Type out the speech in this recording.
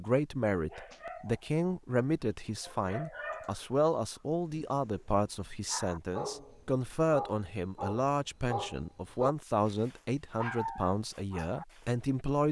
great merit. The king remitted his fine, as well as all the other parts of his sentence, conferred on him a large pension of 1,800 pounds a year, and employed